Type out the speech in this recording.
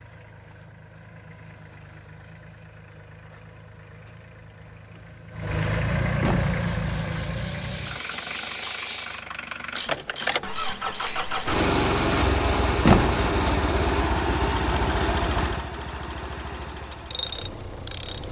(no speech)